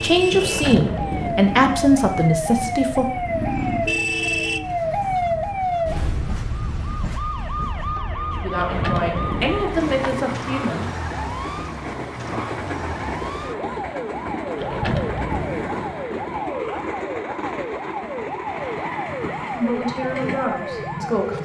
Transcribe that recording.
change of scene, and absence of the necessity for without employing any of the methods of treatment. Military drugs. Let's go.